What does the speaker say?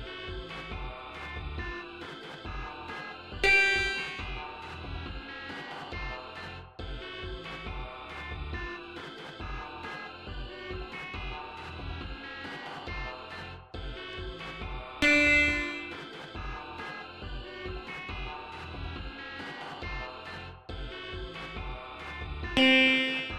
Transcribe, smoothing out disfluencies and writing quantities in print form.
(no speech)